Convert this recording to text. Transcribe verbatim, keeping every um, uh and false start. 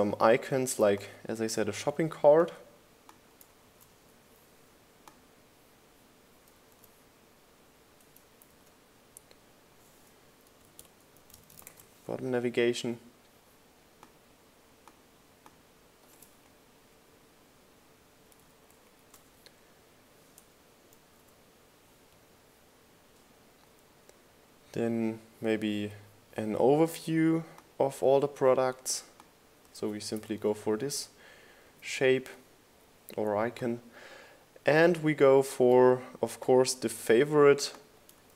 um, icons like, as I said, a shopping cart. Bottom navigation. Then maybe an overview of all the products. So we simply go for this shape or icon. And we go for, of course, the favorite